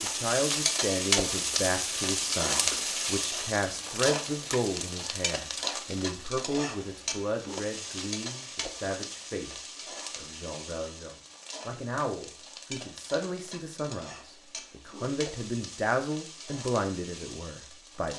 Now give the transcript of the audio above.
The child was standing with his back to his son, which cast threads of gold in his hair, and empurpled with its blood-red gleam the savage face of Jean Valjean. Like an owl, he could suddenly see the sunrise. The convict had been dazzled and blinded, as it were, by